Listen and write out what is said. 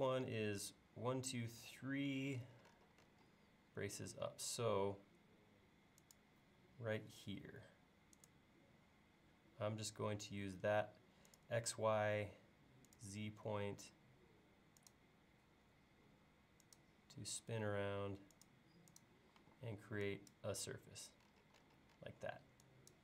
one is 1, 2, 3 braces up. So right here, I'm just going to use that X, Y, Z point to spin around and create a surface like that.